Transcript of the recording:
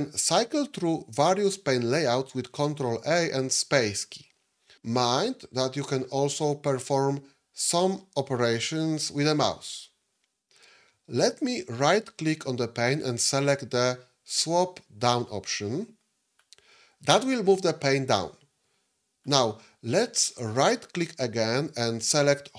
Cycle through various pane layouts with Ctrl-A and space key. Mind that you can also perform some operations with a mouse. Let me right-click on the pane and select the Swap Down option. That will move the pane down. Now, let's right-click again and select